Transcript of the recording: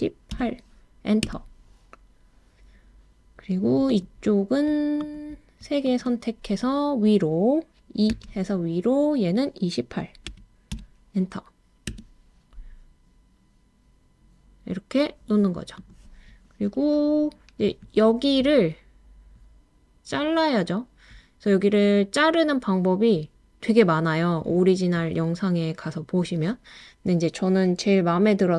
18 엔터. 그리고 이쪽은 3개 선택해서 위로 2 해서 위로 얘는 28 엔터. 이렇게 놓는 거죠. 그리고 이제 여기를 잘라야죠. 그래서 여기를 자르는 방법이 되게 많아요. 오리지널 영상에 가서 보시면. 근데 이제 저는 제일 마음에 들어서